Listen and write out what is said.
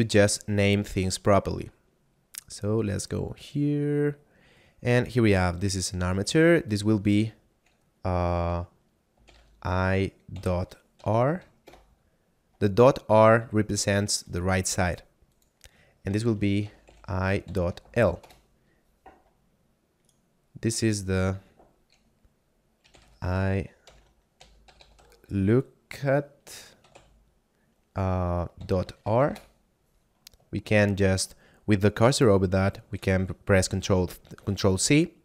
just name things properly. So let's go here, and here we have, this is an armature. This will be I.R. The dot R represents the right side, and this will be I.L. This is the iLookAt.R. We can just, with the cursor over that, we can press Control C,